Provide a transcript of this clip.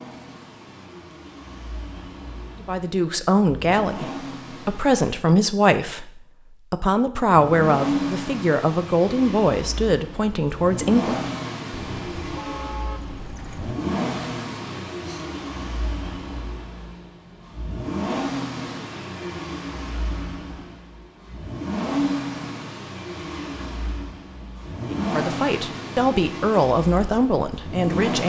By the Duke's own galley, a present from his wife, upon the prow whereof the figure of a golden boy stood pointing towards England. For the fight, Shelby, Earl of Northumberland, and rich